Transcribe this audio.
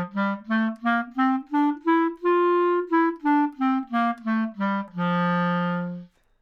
(no speech)